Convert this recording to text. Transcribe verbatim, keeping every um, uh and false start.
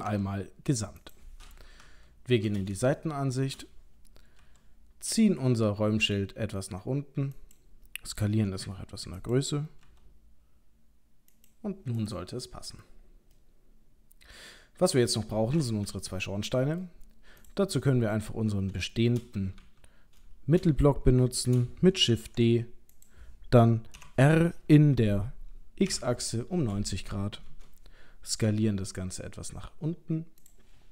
einmal gesamt. Wir gehen in die Seitenansicht, ziehen unser Räumschild etwas nach unten, skalieren es noch etwas in der Größe und nun sollte es passen. Was wir jetzt noch brauchen, sind unsere zwei Schornsteine. Dazu können wir einfach unseren bestehenden Mittelblock benutzen mit Shift D, dann R in der X-Achse um neunzig Grad, skalieren das Ganze etwas nach unten